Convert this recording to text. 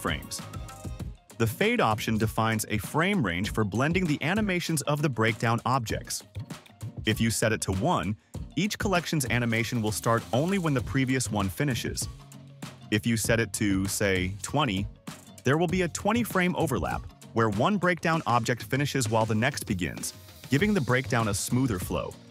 frames. The Fade option defines a frame range for blending the animations of the breakdown objects. If you set it to 1, each collection's animation will start only when the previous one finishes. If you set it to, say, 20, there will be a 20-frame overlap, where one breakdown object finishes while the next begins, giving the breakdown a smoother flow.